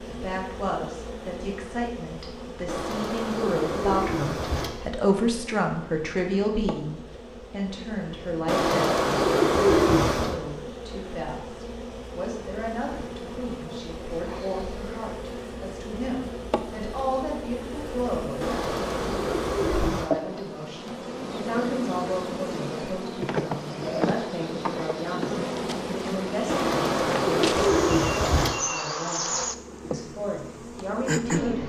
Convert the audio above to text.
Fact was that the excitement of this seething world about her had overstrung her trivial being and turned her life destiny too fast. Was there another to whom she poured forth her heart as to him, and all that beautiful glow was violent emotion? Without Gonzalo Correa approached himself and left him to Mariana to investigate his foreign. He already continued